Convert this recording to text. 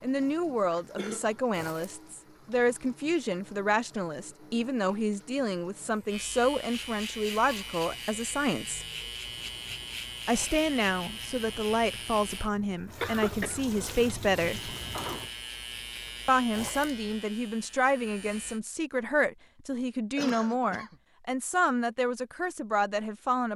In the new world of the psychoanalysts, there is confusion for the rationalist, even though he is dealing with something so inferentially logical as a science. I stand now so that the light falls upon him, and I can see his face better. Saw him, some deemed that he had been striving against some secret hurt till he could do no more, and some that there was a curse abroad that had fallen